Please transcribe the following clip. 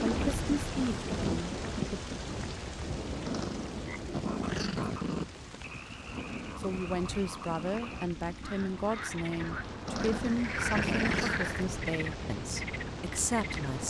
When Christmas Eve came, so he went to his brother and begged him in God's name to give him something for Christmas Day. Accept my